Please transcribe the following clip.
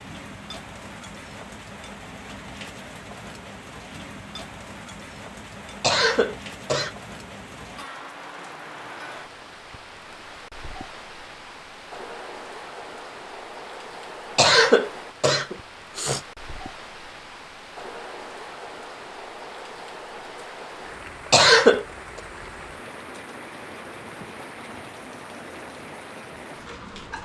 (no speech)